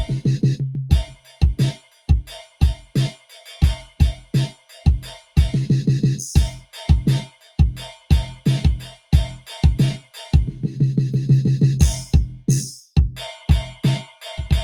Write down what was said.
(no speech)